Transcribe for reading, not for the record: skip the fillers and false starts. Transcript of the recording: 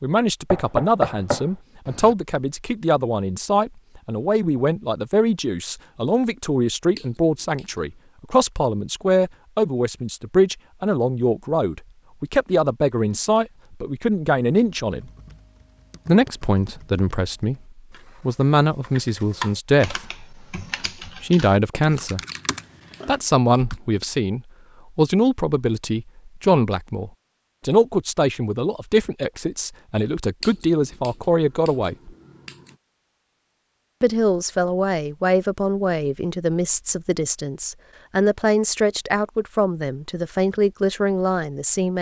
We managed to pick up another hansom and told the cabby to keep the other one in sight, and away we went like the very deuce, along Victoria Street and Broad Sanctuary, across Parliament Square, over Westminster Bridge and along York Road. We kept the other beggar in sight, but we couldn't gain an inch on him. The next point that impressed me was the manner of Mrs. Wilson's death. She died of cancer. That someone, we have seen, was in all probability John Blackmore. It's an awkward station with a lot of different exits, and it looked a good deal as if our courier got away. But hills fell away, wave upon wave, into the mists of the distance, and the plain stretched outward from them to the faintly glittering line the sea